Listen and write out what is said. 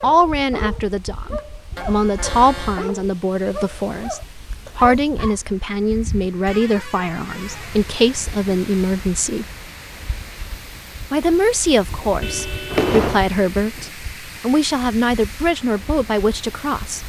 all ran after the dog, among the tall pines on the border of the forest. Harding and his companions made ready their firearms in case of an emergency. "By the Mercy, of course," replied Herbert, "and we shall have neither bridge nor boat by which to cross."